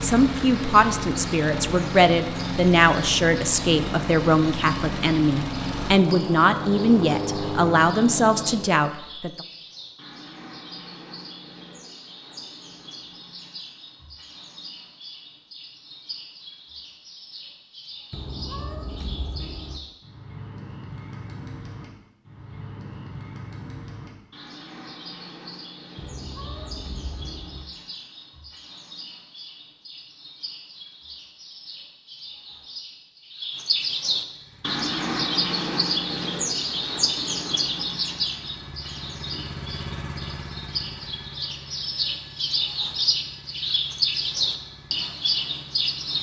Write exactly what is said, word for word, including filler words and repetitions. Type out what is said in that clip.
some few Protestant spirits regretted the now assured escape of their Roman Catholic enemy, and would not even yet allow themselves to doubt that the